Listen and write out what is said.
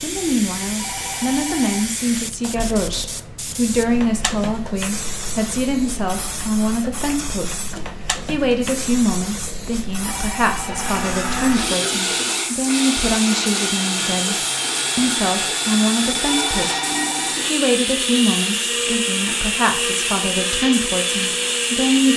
In the meanwhile, none of the men seemed to see Gavroche, who during this colloquy had seated himself on one of the fence posts. He waited a few moments, thinking that perhaps his father would turn towards him. Then he put on his shoes again and said himself on one of the fence posts. He waited a few moments, thinking that perhaps his father would turn towards him. Then he